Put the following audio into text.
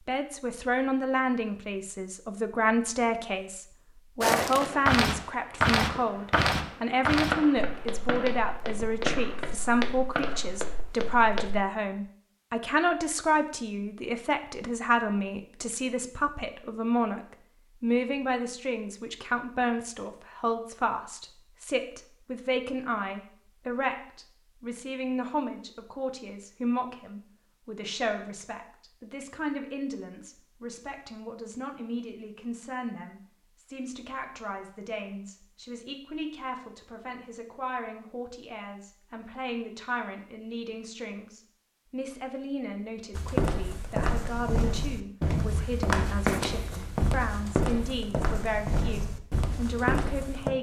Beds were thrown on the landing places of the grand staircase, where whole families crept from the cold, and every little nook is boarded up as a retreat for some poor creatures deprived of their home. I cannot describe to you the effect it has had on me to see this puppet of a monarch, moving by the strings which Count Bernstorff holds fast, sit, with vacant eye, erect, receiving the homage of courtiers who mock him with a show of respect. But this kind of indolence, respecting what does not immediately concern them, seems to characterize the Danes. She was equally careful to prevent his acquiring haughty airs and playing the tyrant in leading strings. Miss Evelina noted quickly that her garden too was hidden as in chiffon. Frowns, indeed, were very few, and around Copenhagen